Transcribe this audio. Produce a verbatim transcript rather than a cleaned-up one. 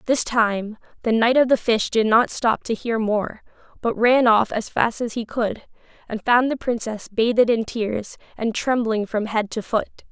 This time, the Knight of the Fish did not stop to hear more, but ran off as fast as he could, and found the princess bathed in tears and trembling from head to foot.